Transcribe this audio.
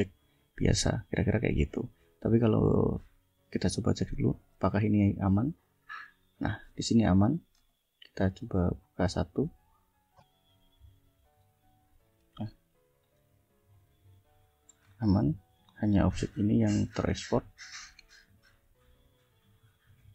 biasa, kira-kira kayak gitu. Tapi kalau kita coba cek dulu apakah ini aman. Nah, di sini aman. Kita coba buka satu. Nah, aman. Hanya objek ini yang terekspor.